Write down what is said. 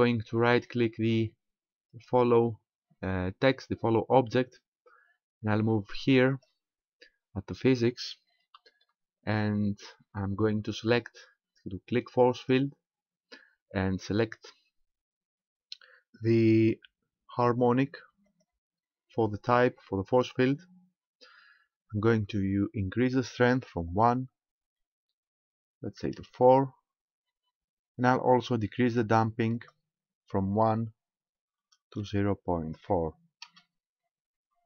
going to right click the follow text, the follow object, and I'll move here at the physics, and I'm going to select to click force field and select the harmonic for the type for the force field. I'm going to increase the strength from 1, let's say, to 4, and I'll also decrease the damping from 1 to 0.4.